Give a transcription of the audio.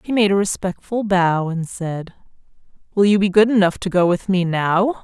He made a respectful bow and said, "Will you be good enough to go with me now?"